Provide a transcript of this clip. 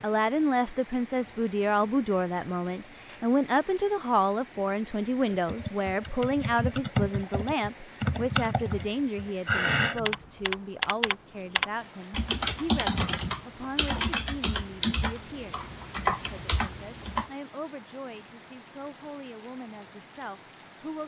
Aladdin left the Princess Buddir al Buddoor that moment, and went up into the hall of 24 windows, where, pulling out of his bosom the lamp, which after the danger he had been exposed to be always carried about him, he rubbed it, upon which the genie immediately appeared. Said the princess, "I am overjoyed to see so holy a woman as yourself, who will